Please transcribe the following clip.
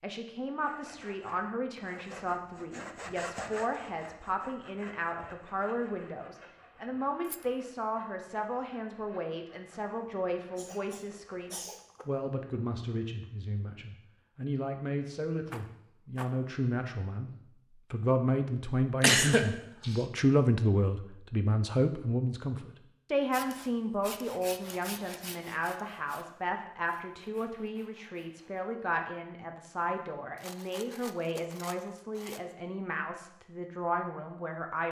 As she came up the street on her return, she saw 4 heads popping in and out of the parlor windows, and the moment they saw her, several hands were waved and several joyful voices screamed. "Well, but good Master Richard," resumed Matcham, "and ye like maids so little, ye are no true natural man. For God made them twain by intention, and brought true love into the world, to be man's hope and woman's comfort." They having seen both the old and young gentlemen out of the house, Beth, after 2 or 3 retreats, fairly got in at the side door, and made her way as noiselessly as any mouse to the drawing-room where her eye